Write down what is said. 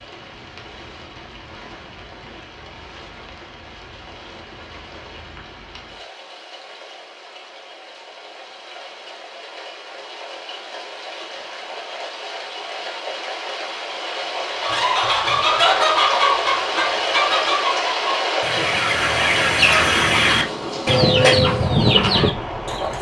(no speech)